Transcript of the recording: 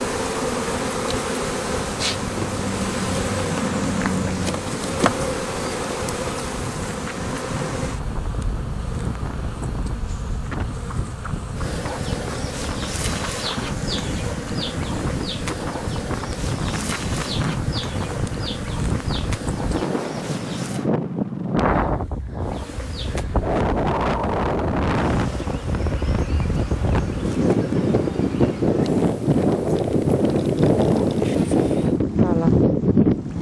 (no speech)